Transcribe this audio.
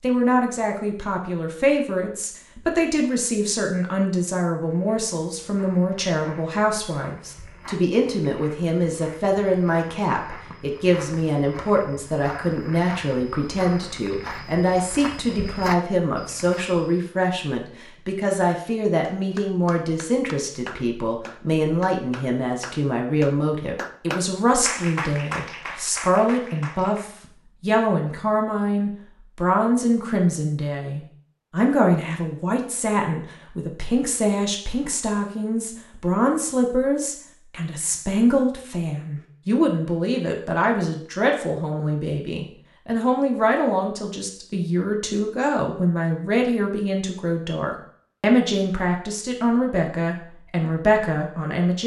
They were not exactly popular favorites, but they did receive certain undesirable morsels from the more charitable housewives. To be intimate with him is a feather in my cap. It gives me an importance that I couldn't naturally pretend to, and I seek to deprive him of social refreshment because I fear that meeting more disinterested people may enlighten him as to my real motive. It was a rustling day, scarlet and buff, yellow and carmine, bronze and crimson day. I'm going to have a white satin with a pink sash, pink stockings, bronze slippers, and a spangled fan. You wouldn't believe it, but I was a dreadful homely baby, and homely right along till just a year or two ago, when my red hair began to grow dark. Emma Jane practiced it on Rebecca, and Rebecca on Emma Jane.